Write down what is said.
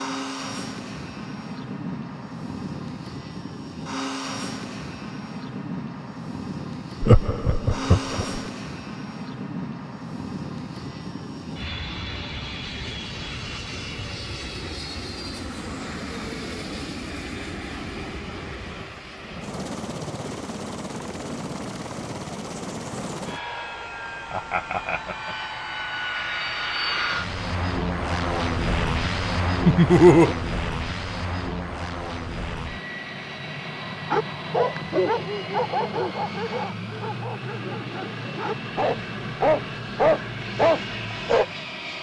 (no speech)